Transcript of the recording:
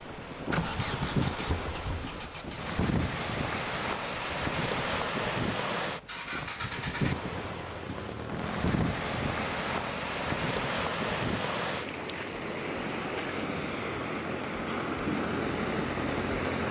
(no speech)